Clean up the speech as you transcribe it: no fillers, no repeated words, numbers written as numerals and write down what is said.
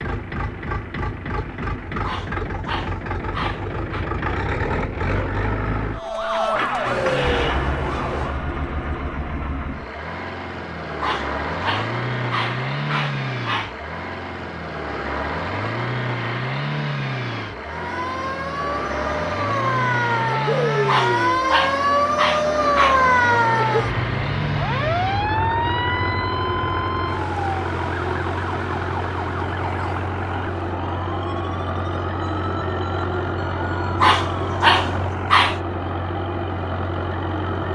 (no speech)